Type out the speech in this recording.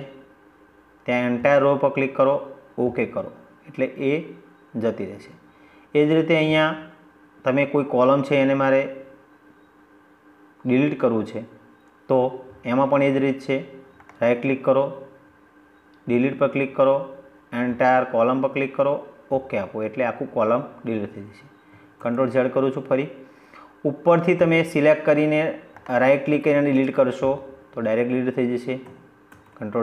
ત્યાં entire row પર click કરો, ઓકે કરો એટલે એ જતી રહેશે। એ જ રીતે અહીંયા તમે કોઈ કોલમ છે એને મારે ડિલીટ કરવું છે તો એમાં પણ એ જ રીત છે। રાઈટ ક્લિક કરો, ડિલીટ પર ક્લિક કરો, એન્ટાયર કોલમ પર ક્લિક કરો, ઓકે આપો એટલે આખું કોલમ ડિલીટ થઈ જશે। કંટ્રોલ ઝેડ કરું છું ફરી। ઉપરથી તમે સિલેક્ટ કરીને રાઈટ ક્લિક કરીને ડિલીટ કરશો તો ડાયરેક્ટ ડિલીટ થઈ જશે। કંટ્રોલ